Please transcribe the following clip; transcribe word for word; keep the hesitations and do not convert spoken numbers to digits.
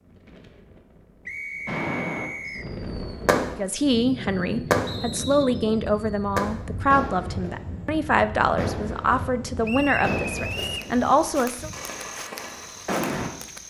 Because he, Henry, had slowly gained over them all, the crowd loved him then. twenty-five dollars was offered to the winner of this race, and also a